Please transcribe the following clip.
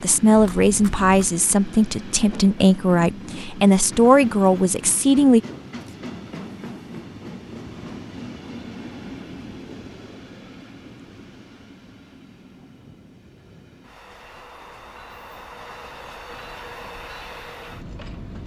The smell of raisin pies is something to tempt an anchorite, and the Story Girl was exceedingly